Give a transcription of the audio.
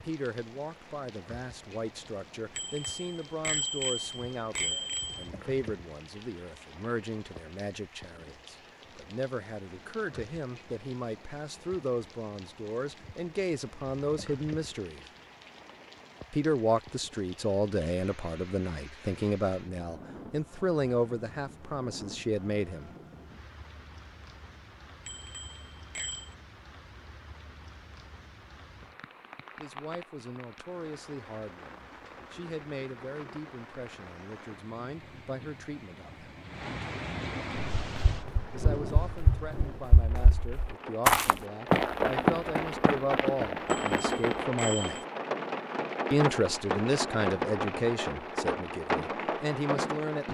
Peter had walked by the vast white structure, then seen the bronze doors swing outward, and the favored ones of the earth emerging to their magic chariots. But never had it occurred to him that he might pass through those bronze doors and gaze upon those hidden mysteries. Peter walked the streets all day and a part of the night, thinking about Nell and thrilling over the half-promises she had made him. His wife was a notoriously hard woman. She had made a very deep impression on Richard's mind by her treatment of him. As I was often threatened by my master with the auction block, I felt I must give up all and escape for my life. Be interested in this kind of education, said McGivney, and he must learn at